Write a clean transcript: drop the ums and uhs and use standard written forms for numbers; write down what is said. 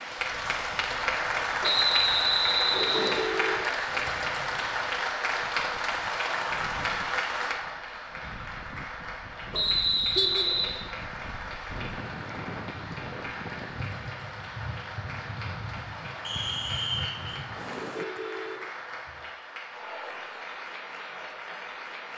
(no speech)